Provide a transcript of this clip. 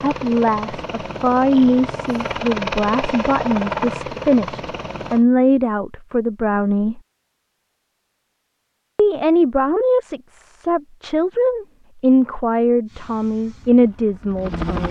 At last a fine new suit with brass buttons was finished and laid out for the brownie. "Any brownies except children?" inquired Tommy in a dismal tone.